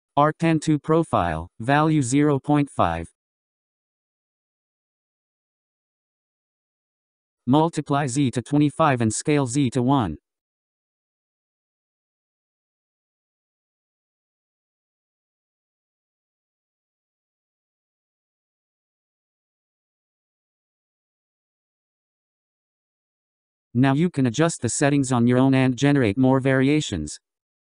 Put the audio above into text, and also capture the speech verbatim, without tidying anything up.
arctan two profile, value zero point five. Multiply z to twenty-five and scale z to one. Now you can adjust the settings on your own and generate more variations.